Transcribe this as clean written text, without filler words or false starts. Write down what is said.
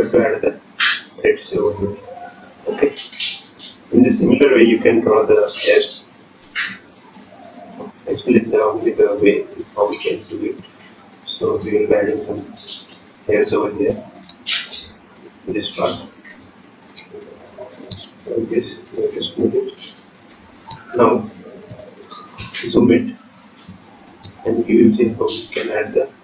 also add the threads over here. Okay. In this similar way, you can draw the hairs. Actually, it's only the way how we can do it. So we will be adding some hairs over here. This part. Like this, let us move it. Now zoom it, and you will see how we can add the